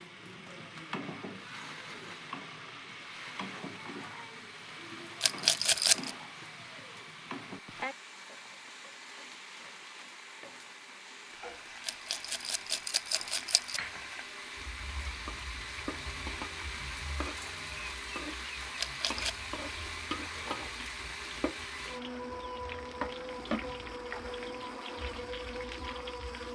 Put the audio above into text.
(no speech)